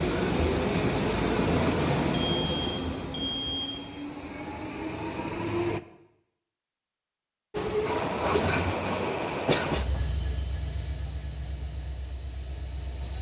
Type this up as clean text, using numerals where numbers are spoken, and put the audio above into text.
(no speech)